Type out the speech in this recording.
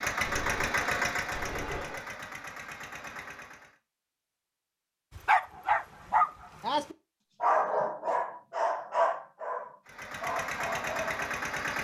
(no speech)